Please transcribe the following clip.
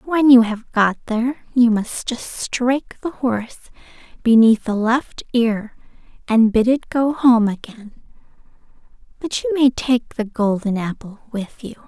When you have got there, you must just strike the horse beneath the left ear and bid it go home again. But you may take the golden apple with you.